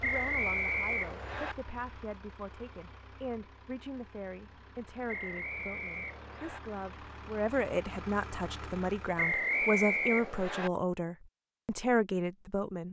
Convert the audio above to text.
He ran along the highway, took the path he had before taken, and, reaching the ferry, interrogated the boatman. This glove, wherever it had not touched the muddy ground, was of irreproachable odor. Interrogated the boatman.